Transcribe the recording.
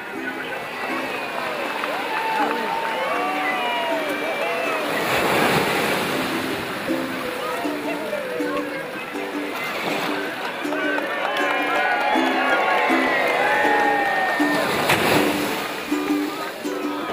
(no speech)